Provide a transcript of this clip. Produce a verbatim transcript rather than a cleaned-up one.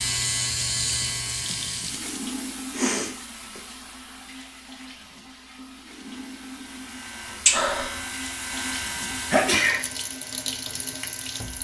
(no speech)